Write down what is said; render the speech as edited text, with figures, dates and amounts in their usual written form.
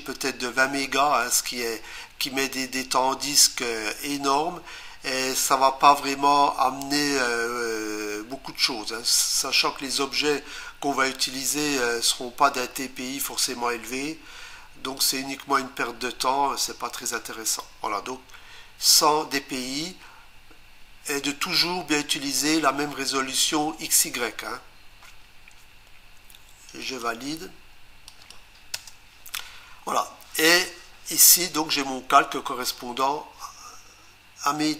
peut-être de 20 mégas, hein, qui met des temps en disque énormes, et ça va pas vraiment amener beaucoup de choses, hein, sachant que les objets qu'on va utiliser seront pas d'un TPI forcément élevé, donc c'est uniquement une perte de temps, c'est pas très intéressant. Voilà, donc 100 dpi, et de toujours bien utiliser la même résolution XY, hein. Je valide. Voilà, et ici donc j'ai mon calque correspondant à mes